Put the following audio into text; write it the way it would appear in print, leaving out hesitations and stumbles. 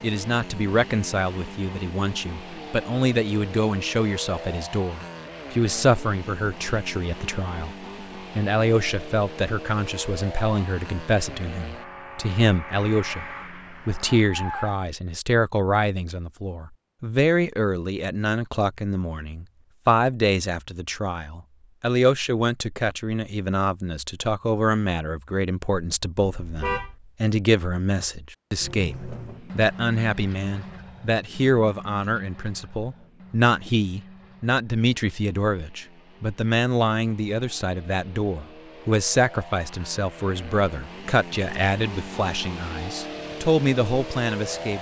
It is not to be reconciled with you that he wants you, but only that you would go and show yourself at his door. He was suffering for her treachery at the trial, and Alyosha felt that her conscience was impelling her to confess it to him. To him, Alyosha, with tears and cries and hysterical writhings on the floor. Very early, at 9 o'clock in the morning, 5 days after the trial, Alyosha went to Katerina Ivanovna's to talk over a matter of great importance to both of them, and to give her a message. Escape. That unhappy man, that hero of honor and principle, not he, not Dmitri Fyodorovitch, but the man lying the other side of that door, who has sacrificed himself for his brother, Katya added with flashing eyes, told me the whole plan of escape